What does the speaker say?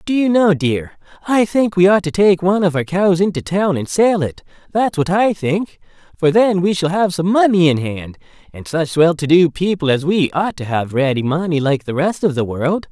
Do you know, dear, I think we ought to take one of our cows into town and sell it. That's what I think. For then we shall have some money in hand, and such well-to-do people as we ought to have ready money like the rest of the world.